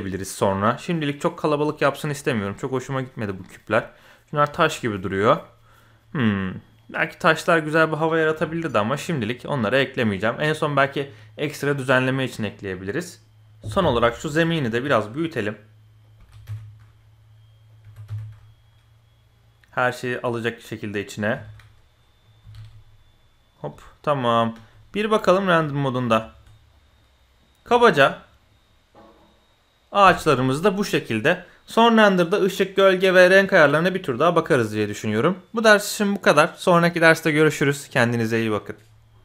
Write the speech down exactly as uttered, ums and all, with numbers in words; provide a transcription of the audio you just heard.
biliriz sonra. Şimdilik çok kalabalık yapsın istemiyorum. Çok hoşuma gitmedi bu küpler. Şunlar taş gibi duruyor. Hmm. Belki taşlar güzel bir hava yaratabilirdi ama şimdilik onları eklemeyeceğim. En son belki ekstra düzenleme için ekleyebiliriz. Son olarak şu zemini de biraz büyütelim. Her şeyi alacak şekilde içine. Hop, tamam. Bir bakalım render modunda. Kabaca ağaçlarımız da bu şekilde. Son render'da ışık, gölge ve renk ayarlarına bir tur daha bakarız diye düşünüyorum. Bu ders için bu kadar. Sonraki derste görüşürüz. Kendinize iyi bakın.